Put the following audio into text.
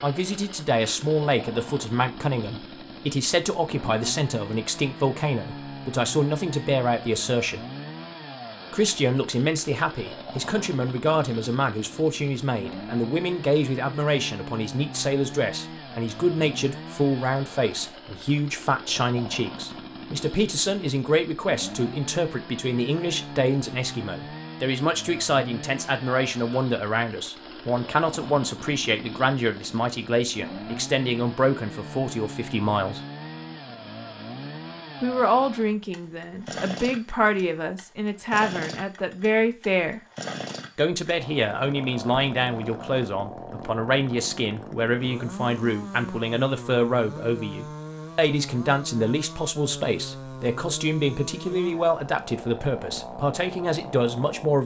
I visited today a small lake at the foot of Mount Cunningham. It is said to occupy the centre of an extinct volcano, but I saw nothing to bear out the assertion. Christian looks immensely happy. His countrymen regard him as a man whose fortune is made, and the women gaze with admiration upon his neat sailor's dress, and his good-natured, full round face, and huge fat shining cheeks. Mr. Peterson is in great request to interpret between the English, Danes and Eskimo. There is much to excite intense admiration and wonder around us. One cannot at once appreciate the grandeur of this mighty glacier, extending unbroken for 40 or 50 miles. We were all drinking then, a big party of us, in a tavern at that very fair. Going to bed here only means lying down with your clothes on, upon a reindeer skin, wherever you can find room, and pulling another fur robe over you. Ladies can dance in the least possible space, their costume being particularly well adapted for the purpose, partaking as it does much more of